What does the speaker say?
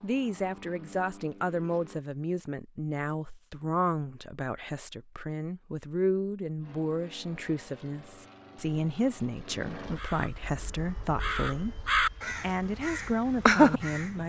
These, after exhausting other modes of amusement, now thronged about Hester Prynne with rude and boorish intrusiveness. "In his nature," replied Hester, thoughtfully, "and it has grown upon him by